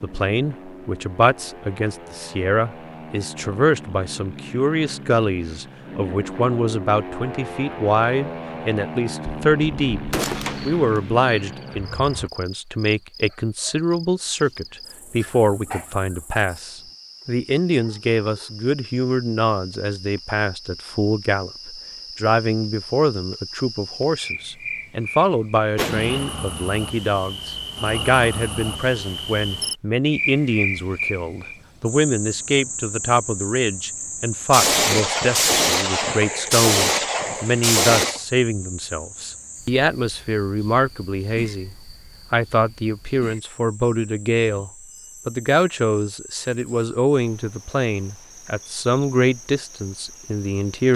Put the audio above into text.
The plain, which abuts against the Sierra, is traversed by some curious gullies, of which one was about 20 feet wide and at least 30 deep. We were obliged, in consequence, to make a considerable circuit before we could find a pass. The Indians gave us good-humored nods as they passed at full gallop, driving before them a troop of horses, and followed by a train of lanky dogs. My guide had been present when many Indians were killed. The women escaped to the top of the ridge and fought most desperately with great stones, many thus saving themselves. The atmosphere remarkably hazy. I thought the appearance foreboded a gale, but the gauchos said it was owing to the plain, at some great distance in the interior.